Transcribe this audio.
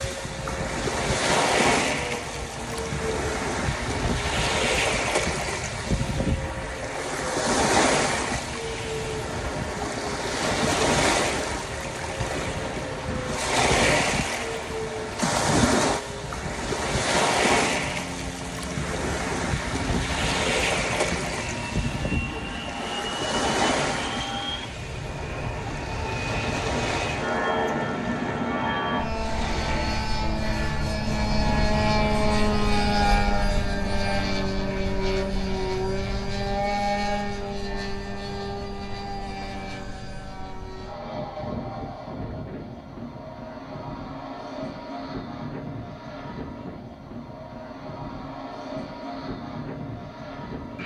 (no speech)